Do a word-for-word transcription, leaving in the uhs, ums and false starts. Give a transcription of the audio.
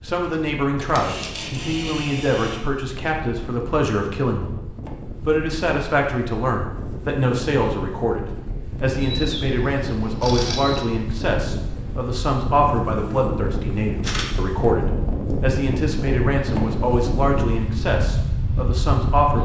Some of the neighbouring tribes continually endeavour to purchase captives for the pleasure of killing them, but it is satisfactory to learn that no sales are recorded, as the anticipated ransom was always largely in excess of the sums offered by the bloodthirsty natives. Recorded, as the anticipated ransom was always largely in excess of the sums offered